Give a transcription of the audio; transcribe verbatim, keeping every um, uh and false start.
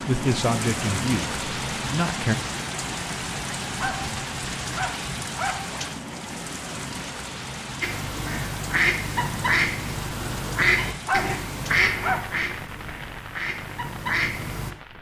with this object in view, not careful.